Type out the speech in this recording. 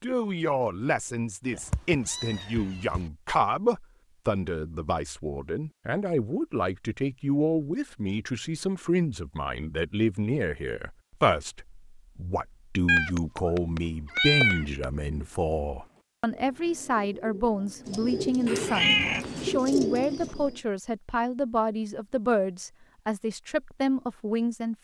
Do your lessons this instant, you young cub, thundered the Vice Warden, and I would like to take you all with me to see some friends of mine that live near here. First, what do you call me Benjamin for? On every side are bones bleaching in the sun, showing where the poachers had piled the bodies of the birds as they stripped them of wings and